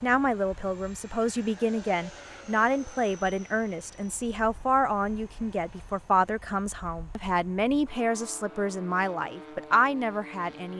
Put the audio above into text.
Now, my little pilgrim, suppose you begin again, not in play but in earnest, and see how far on you can get before father comes home. I've had many pairs of slippers in my life, but I never had any